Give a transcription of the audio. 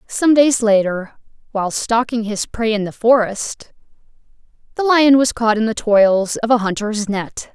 Some days later, while stalking his prey in the forest, the lion was caught in the toils of a hunter's net.